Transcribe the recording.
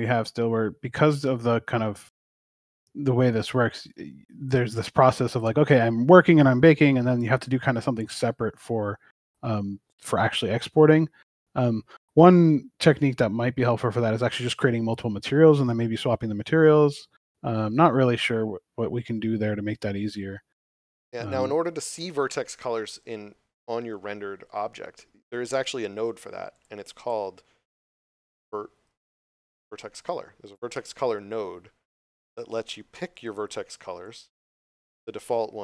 we have still, where because of the kind of the way this works, there's this process of like, okay, I'm working and I'm baking, and then you have to do kind of something separate for actually exporting. One technique that might be helpful for that is actually just creating multiple materials and then maybe swapping the materials. Not really sure what we can do there to make that easier. Yeah. Now, in order to see vertex colors on your rendered object, there is actually a node for that, and it's called vertex color. There's a vertex color node that lets you pick your vertex colors. The default one